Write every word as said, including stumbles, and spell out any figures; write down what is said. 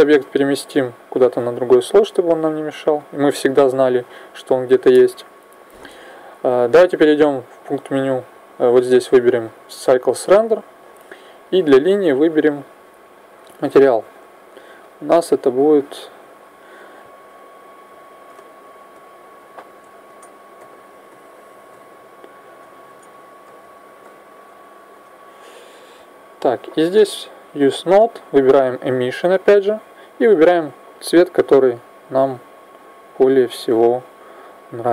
Объект переместим куда-то на другой слой, чтобы он нам не мешал. И мы всегда знали, что он где-то есть. Давайте перейдем в пункт меню. Вот здесь выберем Cycles Render. И для линии выберем материал. У нас это будет так, и здесь Use Node, выбираем Emission опять же, и выбираем цвет, который нам более всего